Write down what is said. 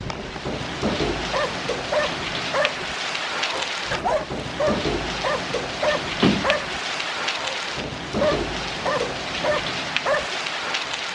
(no speech)